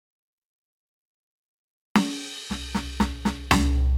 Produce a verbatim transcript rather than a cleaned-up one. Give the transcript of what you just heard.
(no speech)